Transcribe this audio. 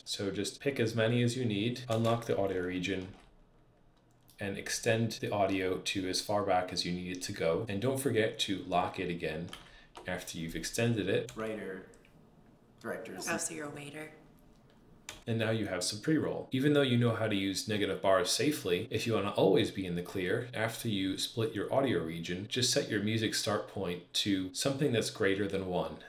So just pick as many as you need, unlock the audio region, and extend the audio to as far back as you need it to go. And don't forget to lock it again after you've extended it. Writer, directors. Oh, so you're a waiter. And now you have some pre-roll. Even though you know how to use negative bars safely, if you want to always be in the clear, after you split your audio region, just set your music start point to something that's greater than 1.